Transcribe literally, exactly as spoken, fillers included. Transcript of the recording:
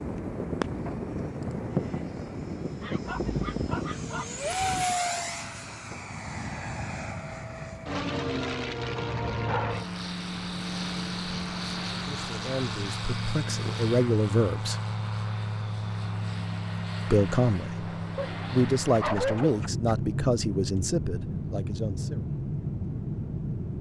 Mister Andrews' perplexing irregular verbs. Bill Conway. We disliked Mister Meeks not because he was insipid, like his own cereal.